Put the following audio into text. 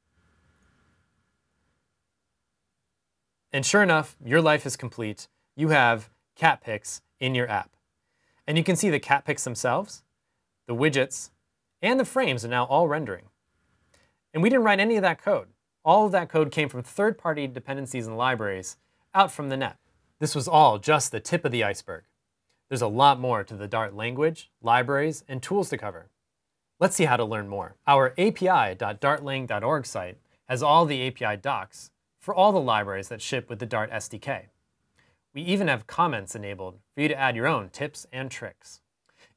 And sure enough, your life is complete. You have cat pics in your app. And you can see the cat pics themselves, the widgets, and the frames are now all rendering. And we didn't write any of that code. All of that code came from third-party dependencies and libraries out from the net. This was all just the tip of the iceberg. There's a lot more to the Dart language, libraries, and tools to cover. Let's see how to learn more. Our api.dartlang.org site has all the API docs for all the libraries that ship with the Dart SDK. We even have comments enabled for you to add your own tips and tricks.